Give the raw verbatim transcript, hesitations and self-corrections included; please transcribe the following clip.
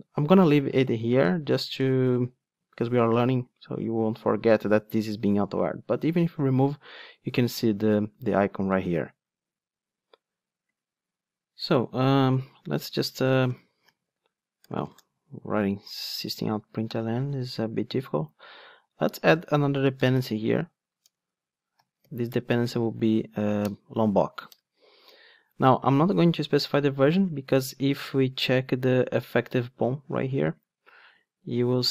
I'm gonna leave it here just to, because we are learning, so you won't forget that this is being auto-aired. But even if you remove, you can see the, the icon right here. So um, let's just, uh, well, writing system out println is a bit difficult. Let's add another dependency here. This dependency will be uh, Lombok. Now I'm not going to specify the version, because if we check the effective P O M right here, you will